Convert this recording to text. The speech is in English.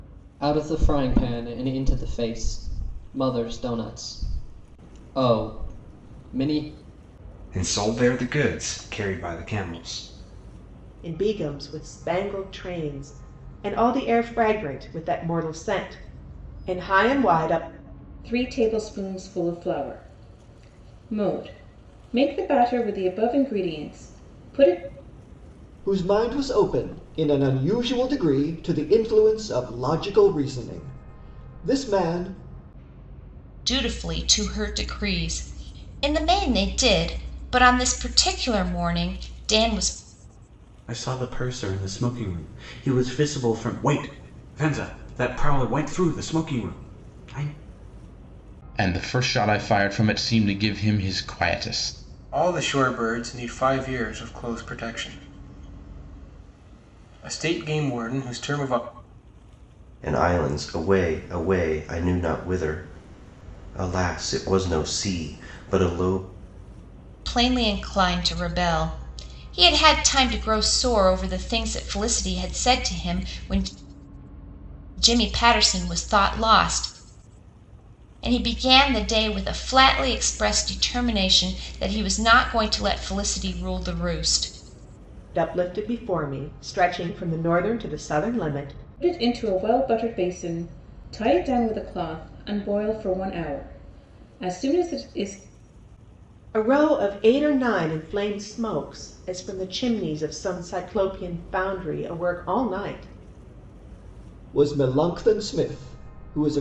Out of the frying pan and into the face. Mother's donuts. Oh. Minnie? And sold there the goods carried by the camels. In beagams with spangled trains, and all the air fragrant with that mortal scent. And high and wide up 3 tablespoons full of flour. Mode. Make the batter with the above ingredients. Put it... Whose mind was open in an unusual degree to the influence of logical reasoning. This man... dutifully to her decrees. In the main they did, but on this particular morning, Dan was... I saw the purser in the smoking room. He was visible from... Wait! Venza, that prowler went through the smoking room. And the first shot I fired from it seemed to give him his quietus. All the shorebirds need 5 years of close protection. A state game warden whose term of and islands, away, away, I knew not whither. Alas, it was no sea, but a low... Plainly inclined to rebel. He had had time to grow sore over the things that Felicity had said to him when Jimmy Patterson was thought lost, and he began the day with a flatly expressed determination that he was not going to let Felicity rule the roost. Uplifted before me, stretching from the northern to the southern limit. Put it into a well-buttered basin, tie it down with a cloth, and boil for 1 hour. As soon as it is... A row of 8 or 9 inflamed smokes, as from the chimneys of some cyclopean foundry, a work all night. Was Melanchthon Smith, who was a